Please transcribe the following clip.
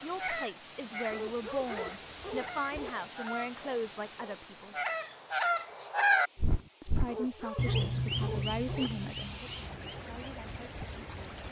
Your place is where you were born, in a fine house and wearing clothes like other people. His pride and selfishness would have aroused in him at